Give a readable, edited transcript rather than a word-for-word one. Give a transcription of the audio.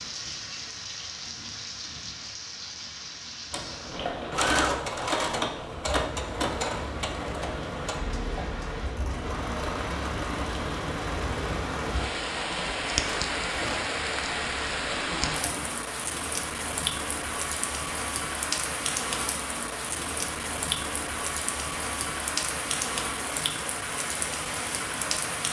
(no speech)